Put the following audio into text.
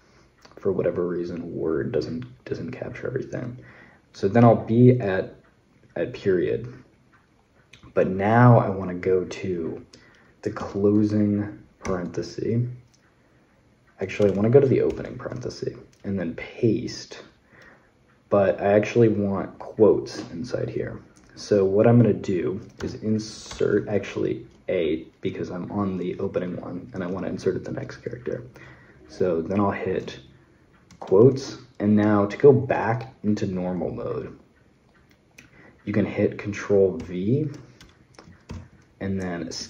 for whatever reason, Word doesn't capture everything. So then I'll be at period. But now I want to go to the closing parenthesis. Actually, I want to go to the opening parenthesis and then paste. But I actually want quotes inside here. So what I'm going to do is insert actually A, because I'm on the opening one and I want to insert it the next character. So then I'll hit quotes, and now to go back into normal mode, you can hit Control V and then